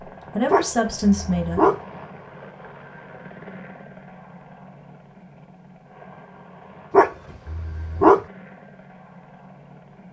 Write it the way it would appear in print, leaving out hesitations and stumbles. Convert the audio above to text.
Whatever substance made of,